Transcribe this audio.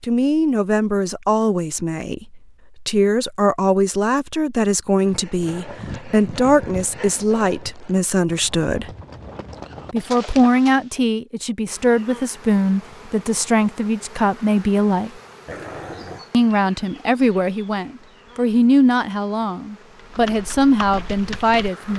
To me, November is always May. Tears are always laughter that is going to be, and darkness is light misunderstood. Before pouring out tea, it should be stirred with a spoon, that the strength of each cup may be alike. Looking round him everywhere he went, for he knew not how long, but had somehow been divided from